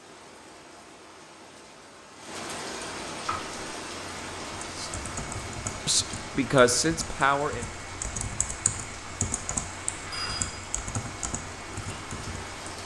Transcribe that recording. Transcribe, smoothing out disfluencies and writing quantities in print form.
Because since power...